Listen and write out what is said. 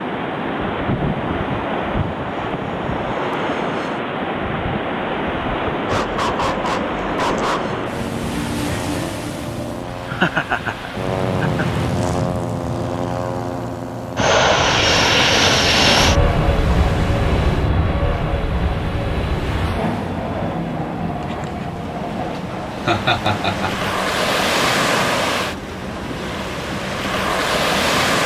(no speech)